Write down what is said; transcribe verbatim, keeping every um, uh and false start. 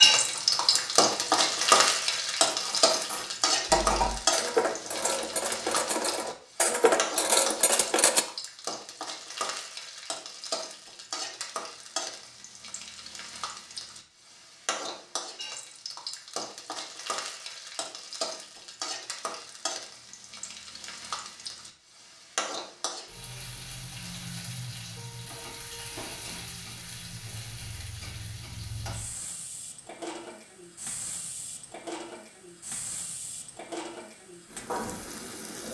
(no speech)